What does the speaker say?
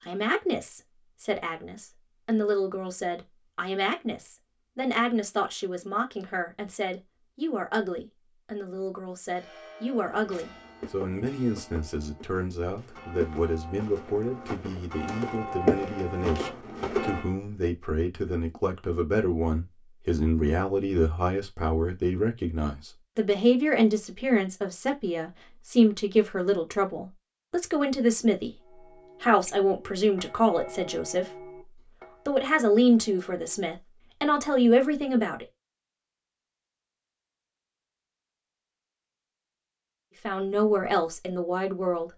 "I am Agnes," said Agnes, and the little girl said, "I am Agnes." Then Agnes thought she was mocking her, and said, "You are ugly," and the little girl said, "You are ugly." So in many instances it turns out that what has been reported to be the evil divinity of a nation, to whom they pray to the neglect of a better one, is in reality the highest power they recognize. The behavior and disappearance of Sepia seemed to give her little trouble. "Let's go into the smithy." "House I won't presume to call it," said Joseph, "though it has a lean-to for the smith, and I'll tell you everything about it." Found nowhere else in the wide world